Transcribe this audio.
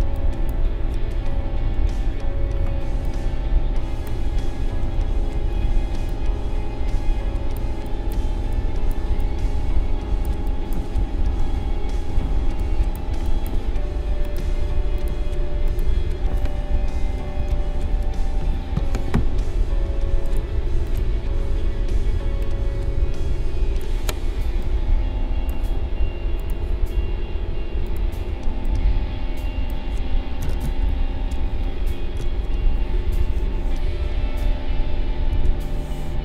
(no speech)